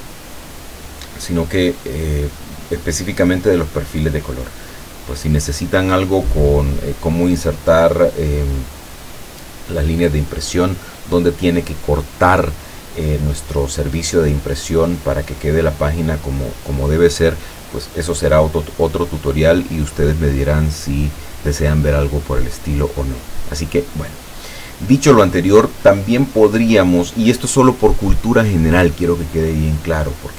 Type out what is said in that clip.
sino que específicamente de los perfiles de color. Pues si necesitan algo con cómo insertar las líneas de impresión, donde tiene que cortar nuestro servicio de impresión para que quede la página como debe ser, pues eso será otro tutorial, y ustedes me dirán si desean ver algo por el estilo o no. Así que bueno, dicho lo anterior, también podríamos, y esto solo por cultura general, quiero que quede bien claro, porque